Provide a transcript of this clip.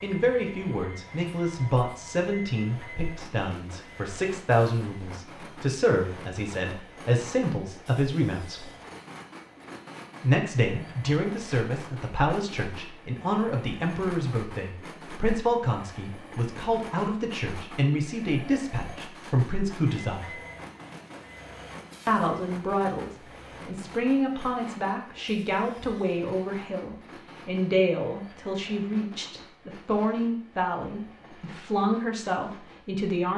In very few words, Nicholas bought 17 picked stallions for 6,000 rubles to serve, as he said, as samples of his remounts. Next day, during the service at the palace church in honor of the emperor's birthday, Prince Volkonsky was called out of the church and received a dispatch from Prince Kutuzov. Saddled and bridled, and springing upon its back, she galloped away over hill and dale till she reached the thorny valley and flung herself into the arms